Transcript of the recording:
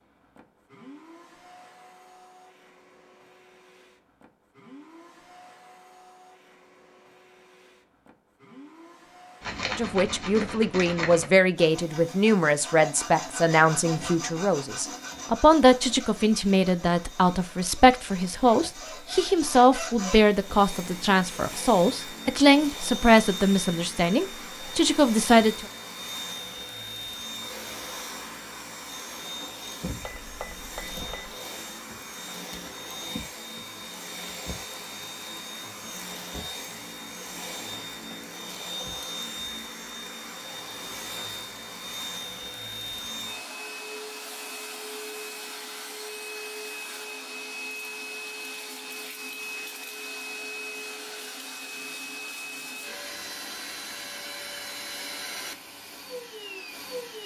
Of which Beautifully Green was variegated with numerous red specks announcing future roses. Upon that, Chichikov intimated that, out of respect for his host, he himself would bear the cost of the transfer of souls. At length, surprised at the misunderstanding, Chichikov decided to